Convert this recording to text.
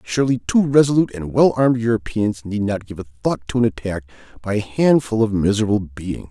Surely 2 resolute and well-armed Europeans need not give a thought to an attack by a handful of miserable beings.